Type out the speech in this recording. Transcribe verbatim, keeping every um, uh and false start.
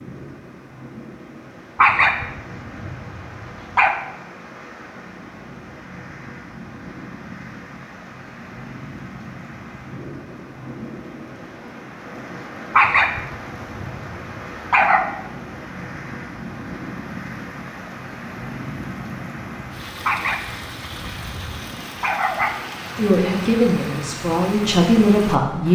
You have given him a sprawly, chubby little pup.